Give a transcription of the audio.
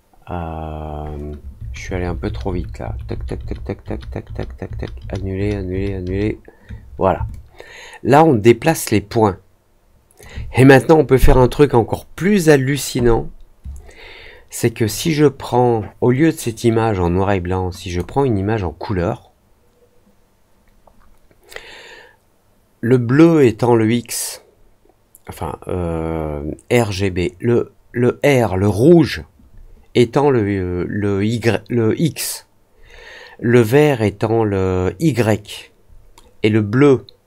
Je suis allé un peu trop vite là. Tac, tac, tac, tac, tac, tac, tac, tac, tac. Annuler, annuler, annuler. Voilà. Là, on déplace les points. Et maintenant, on peut faire un truc encore plus hallucinant. C'est que si je prends, au lieu de cette image en noir et blanc, si je prends une image en couleur, le bleu étant le X, enfin RGB, le R, le rouge étant le X, le vert étant le Y, et le bleu